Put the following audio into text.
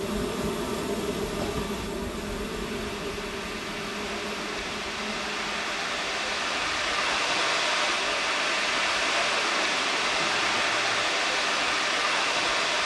(no speech)